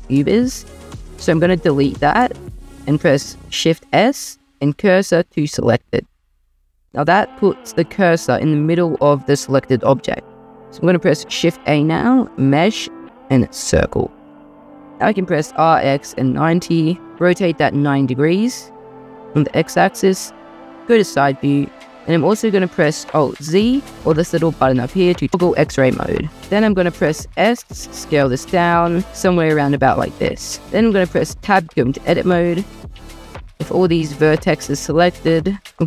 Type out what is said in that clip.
levers. So I'm going to delete that and press Shift S and cursor to selected. Now that puts the cursor in the middle of the selected object. So I'm going to press Shift A now, mesh, and circle. Now I can press RX and 90, rotate that 9 degrees on the X-axis, go to side view, and I'm also going to press Alt-Z, or this little button up here, to toggle X-ray mode. Then I'm going to press S, scale this down, somewhere around about like this. Then I'm going to press Tab to go into edit mode. With all these vertexes selected, I'm